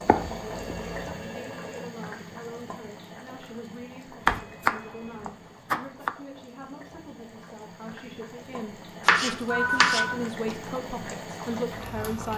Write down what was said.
Moved away from Fred in his waistcoat pockets and looked at her in silence.